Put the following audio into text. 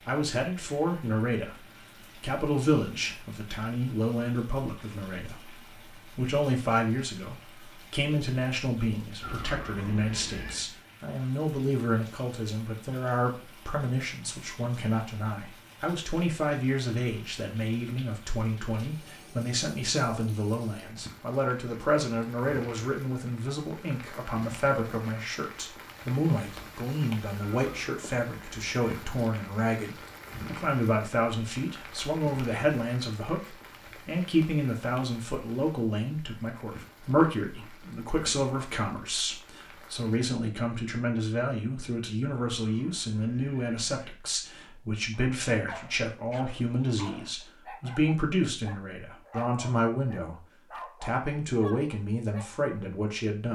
I was headed for Nareda, capital village of the tiny lowland republic of Nareda, which only 5 years ago came into national being as a protectorate of the United States. I am no believer in occultism, but there are premonitions which one cannot deny. I was 25 years of age that May evening of 2020 when they sent me south into the lowlands. My letter to the president of Nareda was written with invisible ink upon the fabric of my shirt. The moonlight gleamed on the white shirt fabric to show it torn and ragged. I climbed about 1,000 feet, swung over the headlands of the Hook, and keeping in the 1,000-foot local lane, took my course. Mercury, the quicksilver of commerce, so recently come to tremendous value through its universal use in the new antiseptics, which bid fair to check all human disease, was being produced in Nareda, drawn to my window, tapping to awaken me, then frightened at what she had done.